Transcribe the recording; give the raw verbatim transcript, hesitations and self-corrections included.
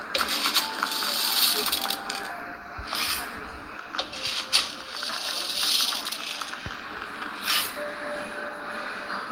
(no speech)